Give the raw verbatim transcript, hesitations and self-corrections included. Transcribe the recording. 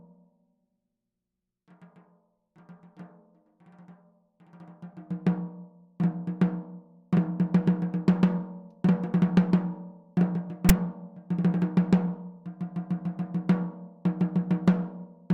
(no speech)